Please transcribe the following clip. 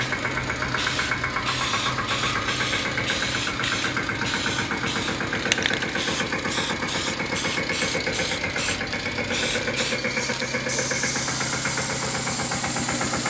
(no speech)